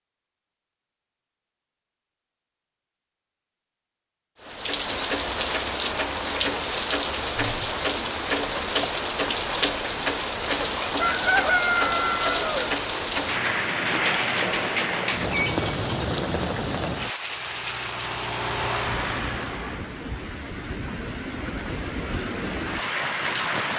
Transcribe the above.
(no speech)